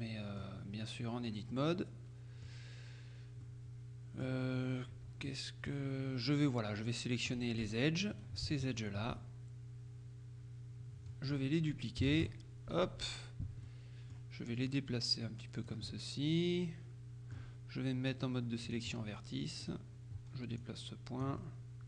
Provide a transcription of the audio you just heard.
Mais bien sûr en edit mode. Qu'est-ce que je vais, voilà, je vais sélectionner les edges, ces edges là, je vais les dupliquer, hop, je vais les déplacer un petit peu comme ceci, je vais me mettre en mode de sélection vertice, je déplace ce point,